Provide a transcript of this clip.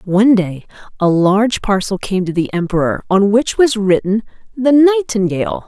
One day, a large parcel came to the emperor on which was written, "The Nightingale."